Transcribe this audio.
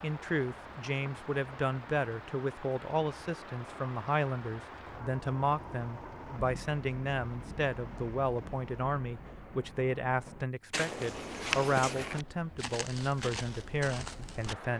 In truth, James would have done better to withhold all assistance from the Highlanders than to mock them by sending them instead of the well-appointed army which they had asked and expected, a rabble contemptible in numbers and appearance, and defense